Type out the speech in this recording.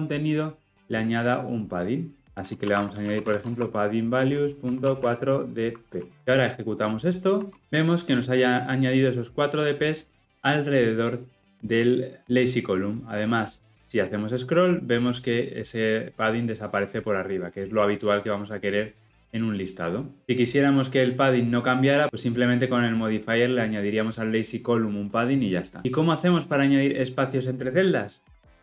contenido le añada un padding. Así que le vamos a añadir, por ejemplo, padding values.4dp. Y ahora ejecutamos esto, vemos que nos haya añadido esos 4 dps alrededor del lazy column. Además, si hacemos scroll, vemos que ese padding desaparece por arriba, que es lo habitual que vamos a querer en un listado. Si quisiéramos que el padding no cambiara, pues simplemente con el modifier le añadiríamos al lazy column un padding y ya está. ¿Y cómo hacemos para añadir espacios entre celdas?